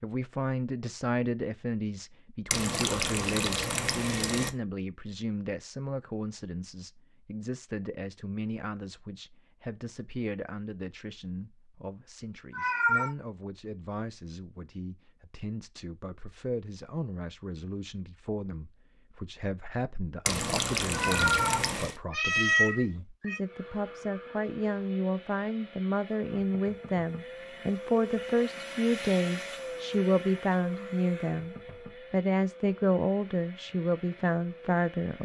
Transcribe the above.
If we find decided affinities between 2 or 3 letters, we may reasonably presume that similar coincidences existed as to many others which have disappeared under the attrition of centuries. None of which advices would he attend to, but preferred his own rash resolution before them, which have happened unprofitably for him, but profitably for thee. If the pups are quite young, you will find the mother in with them, and for the first few days she will be found near them. But as they grow older, she will be found farther